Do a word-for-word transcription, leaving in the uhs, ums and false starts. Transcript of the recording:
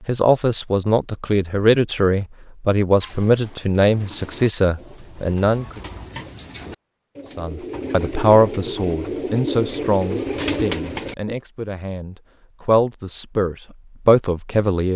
His office was not declared hereditary, but he was permitted to name his successor, and none could the son by the power of the sword, in so strong, steady, and expert a hand, quelled the spirit both of cavaliers